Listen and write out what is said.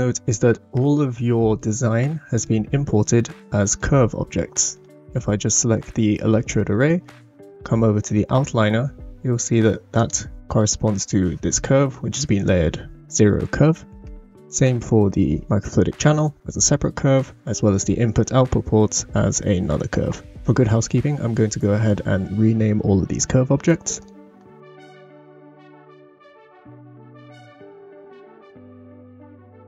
note is that all of your design has been imported as curve objects. If I just select the electrode array, come over to the outliner, you'll see that that corresponds to this curve, which has been layered 0 curve. Same for the microfluidic channel as a separate curve, as well as the input-output ports as another curve. For good housekeeping, I'm going to go ahead and rename all of these curve objects.